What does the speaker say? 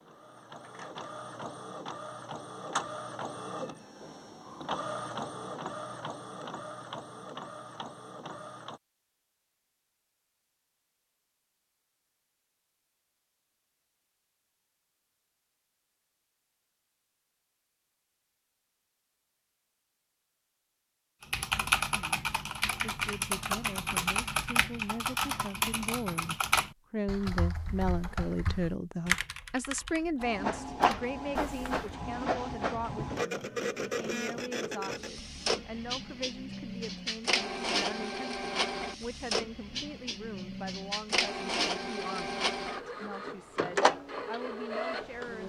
Crooned the melancholy turtle dove. As the spring advanced, the great magazines which Hannibal had brought with him became nearly exhausted, and no provisions could be obtained from the surrounding country, which had been completely ruined by the long presence of the two armies. Malchus said, "I will be no sharer in